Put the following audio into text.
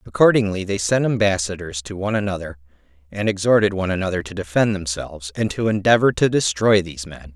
Accordingly, they sent ambassadors to one another, and exhorted one another to defend themselves, and to endeavor to destroy these men.